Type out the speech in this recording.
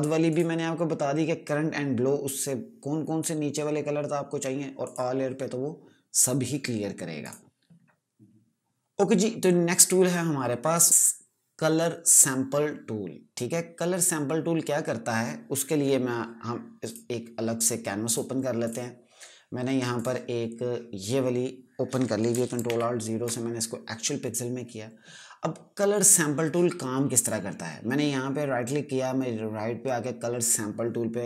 वाली भी मैंने आपको बता दी कि करंट एंड ग्लो, उससे कौन कौन से नीचे वाले कलर तो आपको चाहिए, और ऑल एयर पे तो वो सब ही क्लियर करेगा। ओके जी, तो नेक्स्ट टूल है हमारे पास कलर सैंपल टूल। ठीक है, कलर सैंपल टूल क्या करता है, उसके लिए हम एक अलग से कैनवस ओपन कर लेते हैं। मैंने यहाँ पर एक ये वाली ओपन कर ली हुई है, Ctrl+Alt+0 से मैंने इसको एक्चुअल पिक्सल में किया। अब कलर सैंपल टूल काम किस तरह करता है, मैंने यहाँ पे राइट क्लिक किया, मैं राइट पे आके कलर सैंपल टूल पे